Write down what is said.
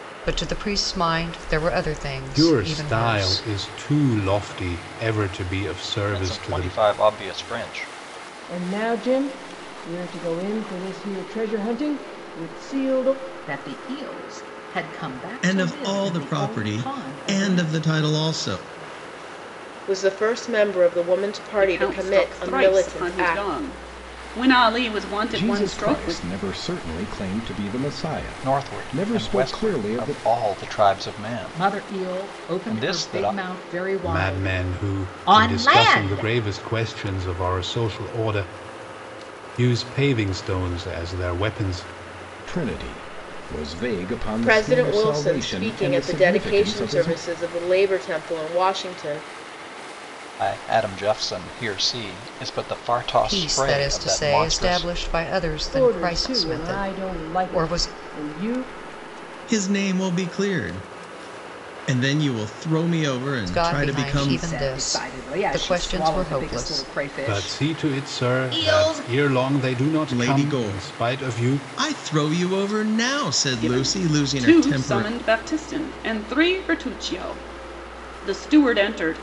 But to the priest's mind, there were other things. Your style is too lofty ever to be of service to them. 25 obvious French. And now, Jim, we're to go in for this here treasure hunting with sealed that the eels had come back and of all the property and of the title also. Was the first member of the woman's party to commit a militant act. When Ali was wanted, one stroke. Jesus Christ never certainly claimed to be the Messiah. Northward, never spoke clearly of all the tribes of man. Mother Eel opened her big mouth very wide. Madmen who, in discussing the gravest questions of our social order, use paving stones as their weapons. Trinity was vague upon President Wilson speaking at the dedication services of the Labor Temple in Washington. Adam Jeffson, here see, is but the far-tossed peace, that is to say, established by others than Christ's method, or was you? His name will be cleared, and then you will throw me over and try to become. Even this, the questions were hopeless. But see to it, sir, that ere long they do not come in spite of you. I throw you over now, said Lucy, losing her temper. 2 summoned Baptistin, and 3 Bertuccio. The steward entered.